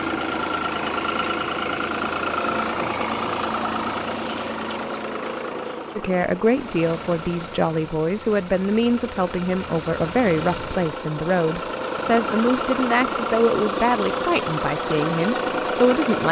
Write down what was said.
care a great deal for these jolly boys who had been the means of helping him over a very rough place in the road. Says the moose didn't act as though it was badly frightened by seeing him, so it isn't